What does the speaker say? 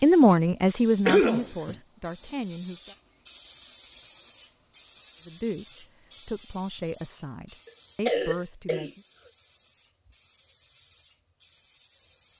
In the morning, as he was mounting his horse, D'Artagnan, who felt the Duke, took Planchet aside, gave birth to